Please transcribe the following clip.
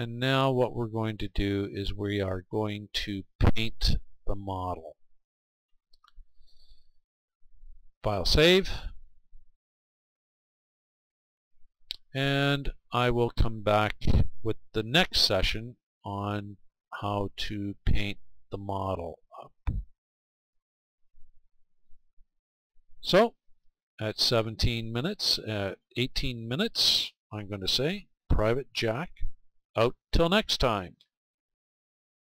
And now what we're going to do is we are going to paint the model. File save. And I will come back with the next session on how to paint the model up. So at 18 minutes, I'm going to say Private Jack out till next time.